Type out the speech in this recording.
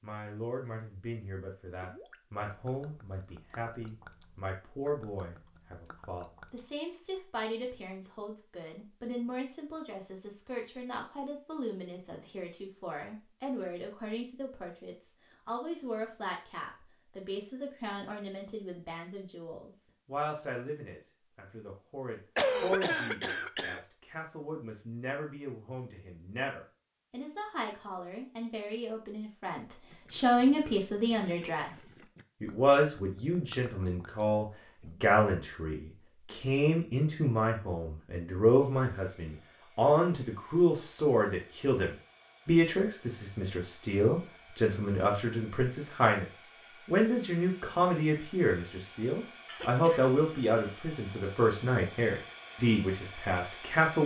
My lord might have been here but for that. My home might be happy. My poor boy have a father. The same stiff-bodied appearance holds good, but in more simple dresses the skirts were not quite as voluminous as heretofore. Edward, according to the portraits, always wore a flat cap, the base of the crown ornamented with bands of jewels. Whilst I live in it, after the horrid deed passed, Castlewood must never be a home to him, never. It is a high collar and very open in front, showing a piece of the underdress. It was what you gentlemen call gallantry, came into my home and drove my husband on to the cruel sword that killed him. Beatrix, this is Mr. Steele, gentleman usher to the Princess Highness. When does your new comedy appear, Mr. Steele? I hope thou wilt be out of prison for the first night, ere deed which is past. Castle